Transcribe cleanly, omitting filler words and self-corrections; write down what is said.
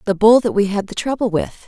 the bull that we had the trouble with.